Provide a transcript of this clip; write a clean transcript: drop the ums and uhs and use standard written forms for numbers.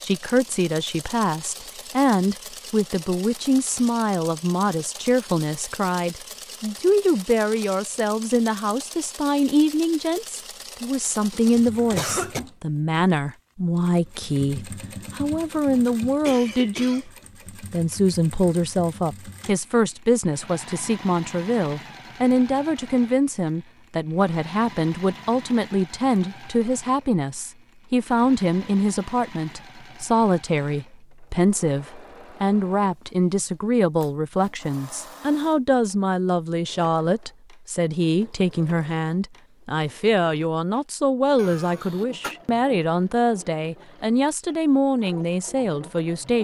She curtsied as she passed, and, with the bewitching smile of modest cheerfulness, cried, "Do you bury yourselves in the house this fine evening, gents?" There was something in the voice, the manner. "Why, Key, however in the world did you—" Then Susan pulled herself up. His first business was to seek Montraville and endeavor to convince him that what had happened would ultimately tend to his happiness. He found him in his apartment, solitary, pensive, and wrapped in disagreeable reflections. "And how does my lovely Charlotte?" said he, taking her hand. "I fear you are not so well as I could wish. Married on Thursday, and yesterday morning they sailed for Eustatia.